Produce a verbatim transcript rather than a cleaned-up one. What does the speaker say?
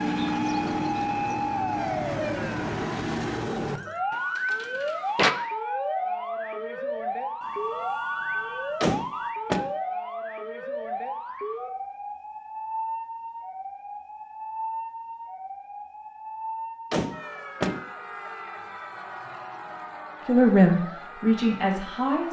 Killer rim reaching as high as